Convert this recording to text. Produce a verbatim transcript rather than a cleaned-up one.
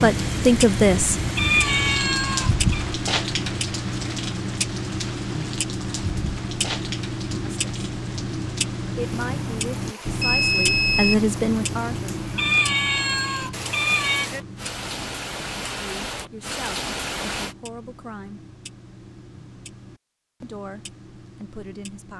But think of this. It might be with you precisely as it has been with Arthur. You yourself with a horrible crime. The door and put it in his pocket.